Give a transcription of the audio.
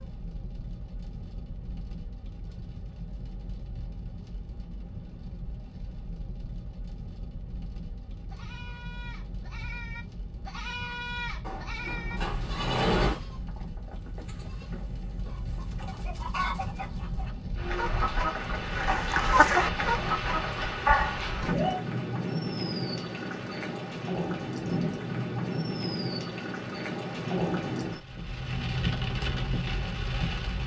(no speech)